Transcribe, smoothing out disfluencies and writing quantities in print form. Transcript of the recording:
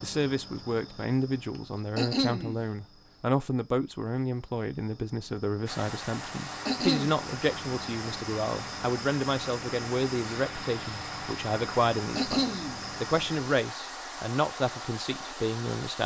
The service was worked by individuals on their own account alone, and often the boats were only employed in the business of the riverside establishment. If it is not objectionable to you, Mr. Buell, I would render myself again worthy of the reputation which I have acquired in these parts, the question of race, and not that of conceit, being no established.